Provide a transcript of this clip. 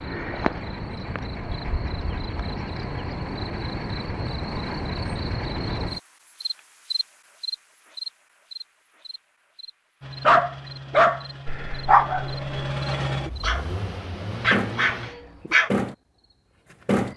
(no speech)